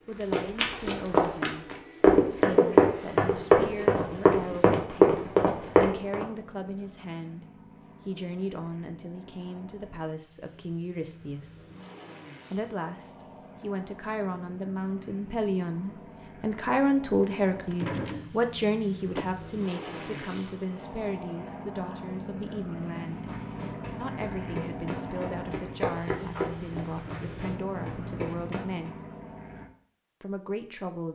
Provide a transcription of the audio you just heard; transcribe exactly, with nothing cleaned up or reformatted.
with a lion skin over him, white skin that no spear nor arrow could pierce, and carrying the club in his hand, he journeyed on until he came to the palace of King Eurystheus. And at last he went to Chiron on the mountain Pelion, and Chiron told Heracles what journey he would have to make to come to the Hesperides, the daughters of the Evening Land. Not everything had been spilled out of the jar he had been brought with Pandora into the world of men. From a great trouble